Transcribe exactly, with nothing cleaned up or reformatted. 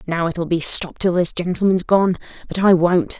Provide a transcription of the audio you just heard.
Now it'll be stop till this gentleman's gone, but I won't.